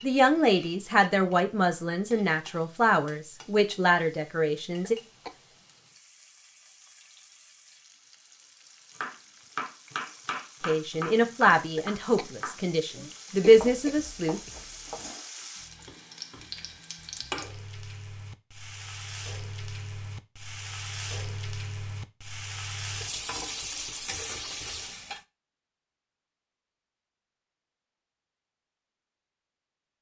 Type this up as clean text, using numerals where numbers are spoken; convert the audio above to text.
The young ladies had their white muslins and natural flowers, which latter decorations in a flabby and hopeless condition. The business of a sleuth